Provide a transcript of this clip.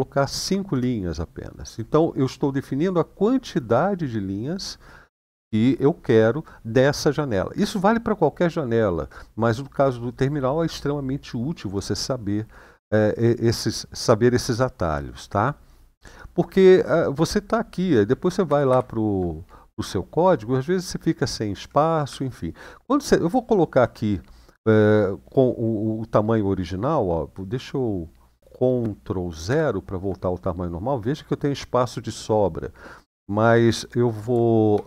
colocar 5 linhas apenas. Então, eu estou definindo a quantidade de linhas que eu quero dessa janela. Isso vale para qualquer janela, mas no caso do terminal é extremamente útil você saber esses atalhos, tá? Porque você está aqui, depois você vai lá para o seu código, às vezes você fica sem espaço, enfim. Eu vou colocar aqui com o tamanho original, ó, deixa eu Ctrl 0 para voltar ao tamanho normal. Veja que eu tenho espaço de sobra, mas eu vou